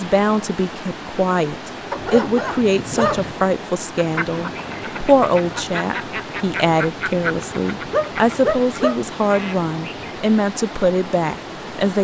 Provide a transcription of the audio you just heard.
bound to be kept quiet. It would create such a frightful scandal. Poor old chap, he added carelessly. I suppose he was hard run, and meant to put it back, as they